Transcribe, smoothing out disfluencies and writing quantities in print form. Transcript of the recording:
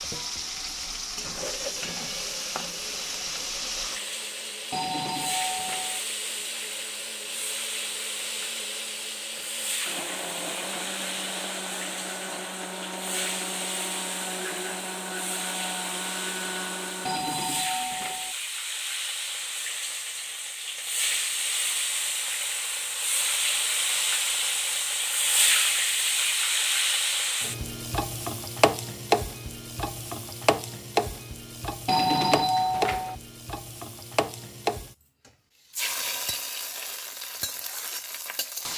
(no speech)